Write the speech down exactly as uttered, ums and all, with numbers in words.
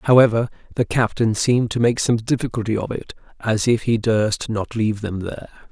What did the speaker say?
However, the captain seemed to make some difficulty of it, as if he durst not leave them there.